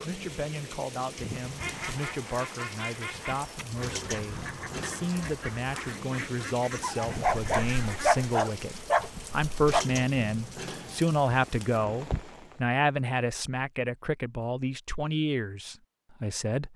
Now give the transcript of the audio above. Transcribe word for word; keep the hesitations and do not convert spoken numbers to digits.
Mister Benyon called out to him, but Mister Barker neither stopped nor stayed. It seemed that the match was going to resolve itself into a game of single wicket. I'm first man in, soon I'll have to go, and I haven't had a smack at a cricket ball these twenty years, I said.